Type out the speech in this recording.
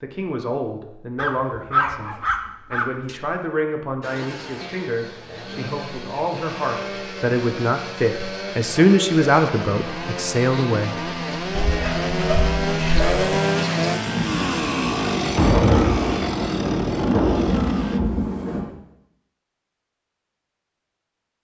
The king was old and no longer handsome, and when he tried the ring upon Dionysia's finger, she hoped with all her heart that it would not fit. As soon as she was out of the boat, it sailed away.